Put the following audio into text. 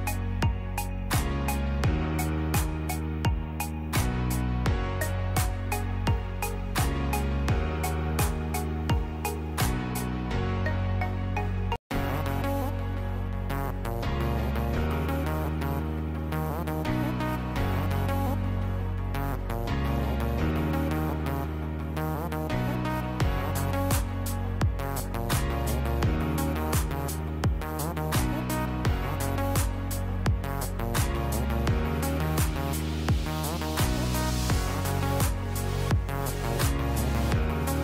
(no speech)